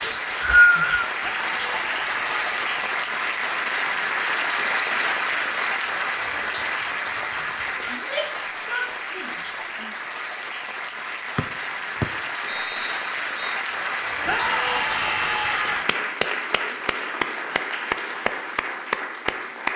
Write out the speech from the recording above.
(no speech)